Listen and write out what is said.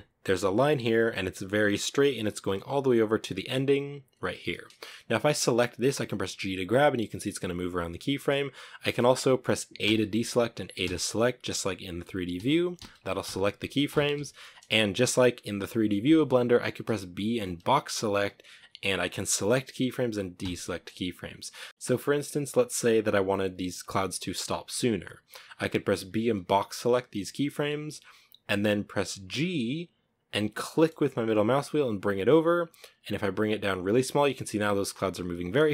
there's a line here and it's very straight and it's going all the way over to the ending right here. Now if I select this, I can press G to grab and you can see it's going to move around the keyframe. I can also press A to deselect and A to select, just like in the 3D view. That'll select the keyframes. And just like in the 3D view of Blender, I can press B and box select, and I can select keyframes and deselect keyframes. So for instance, let's say that I wanted these clouds to stop sooner. I could press B and box select these keyframes, and then press G and click with my middle mouse wheel and bring it over. And if I bring it down really small, you can see now those clouds are moving very